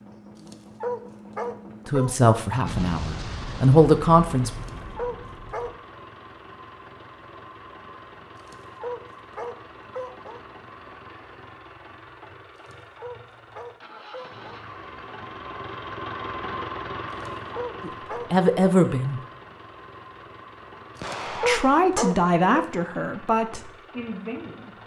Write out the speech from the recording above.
to himself for half an hour and hold a conference. Have ever been. Tried to dive after her, but in vain.